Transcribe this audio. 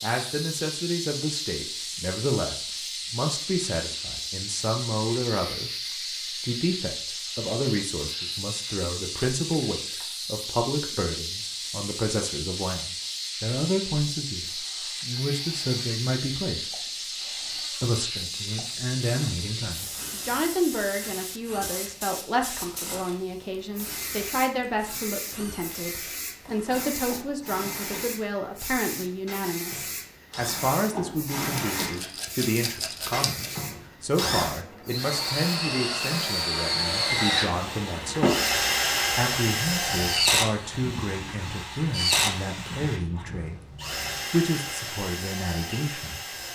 as the necessities of the state, nevertheless, must be satisfied in some mode or other, the defects of other resources must throw the principal weight of public burdens on the possessors of land. There are other points of view in which the subject might be placed, of a striking and animating kind. Jonathan Berg and a few others felt less comfortable on the occasion. They tried their best to look contented, and so the toast was drunk with a goodwill apparently unanimous. As far as this would be conducive to the interest of commerce, so far it must tend to the extension of the revenue to be drawn from that source. Apprehensive of our too great interference in that carrying trade, which is the support of their navigation,